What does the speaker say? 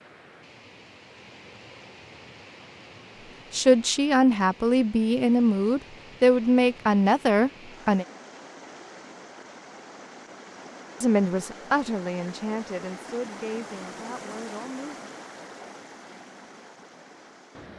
Should she unhappily be in a mood that would make another Rosamond was utterly enchanted and stood gazing without word or movement.